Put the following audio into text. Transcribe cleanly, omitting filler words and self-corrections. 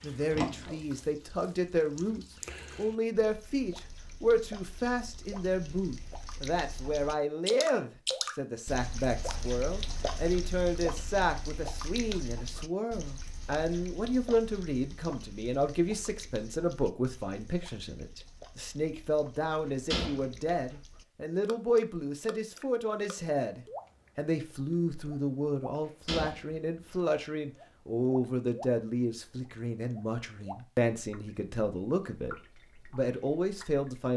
The very trees they tugged at their roots, only their feet were too fast in their boots. That's where I live, said the sack-backed squirrel, and he turned his sack with a swing and a swirl. And when you've learned to read, come to me, and I'll give you 6pence and a book with fine pictures in it. The snake fell down as if he were dead, and Little Boy Blue set his foot on his head. And they flew through the wood, all flattering and fluttering, over the dead leaves flickering and muttering. Fancying he could tell the look of it, but had always failed to find